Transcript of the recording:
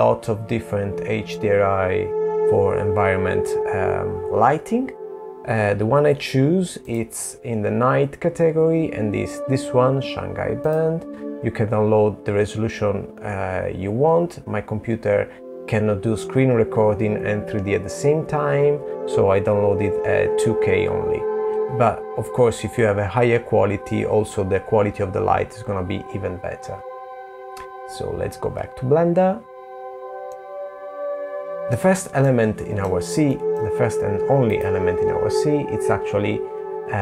Lots of different HDRI for environment lighting. The one I choose, it's in the night category, and this one, Shanghai band. You can download the resolution you want. My computer cannot do screen recording and 3D at the same time, so I downloaded 2K only. But of course, if you have a higher quality, also the quality of the light is gonna be even better. So let's go back to Blender. The first element in our scene, the first and only element in our scene, it's actually